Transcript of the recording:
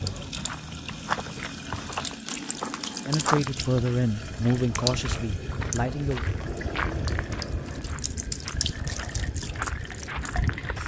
Penetrated further in, moving cautiously, lighting the